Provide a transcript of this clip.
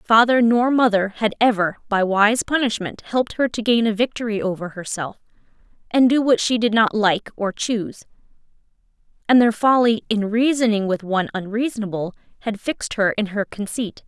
father nor mother had ever, by wise punishment, helped her to gain a victory over herself, and do what she did not like or choose. And their folly in reasoning with one unreasonable had fixed her in her conceit.